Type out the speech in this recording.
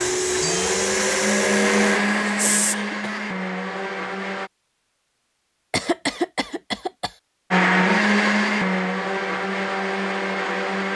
(no speech)